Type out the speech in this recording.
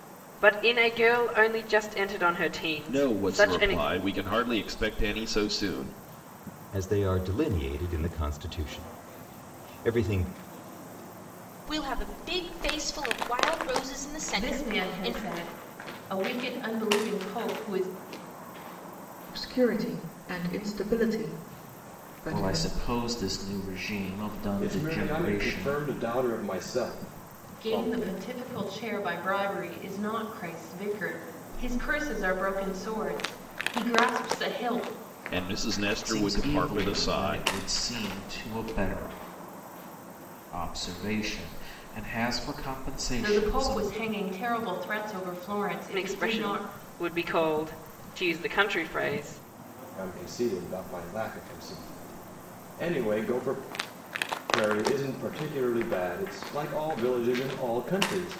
But in a girl only just entered on her teens. No, was the reply. We can hardly expect any so soon. As they are delineated in the Constitution. Everything... We'll have a big vase full of wild roses in the center. This man has had a wicked, unbelieving pope with obscurity and instability. But well, I suppose this new regime of done degeneration. I would confirm the doubter of myself. Gaining the pontifical chair by bribery is not Christ's vicar. His curses are broken swords. He grasps the hilt. And Mrs. Nestor would depart with a sigh. It would seem to a better observation, and has for compensation. Though the Pope was hanging terrible threats over Florence, an expression would be called, to use the country phrase, I'm conceited about my lack of conceit. Anyway, Gopher Prairie isn't particularly bad. It's like all villages in all countries.